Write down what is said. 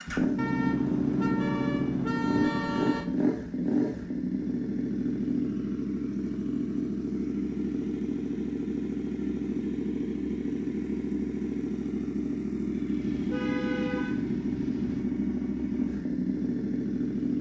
(no speech)